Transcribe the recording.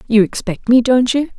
You expect me, don't you?